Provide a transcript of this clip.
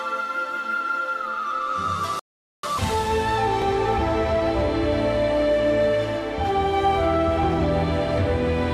(no speech)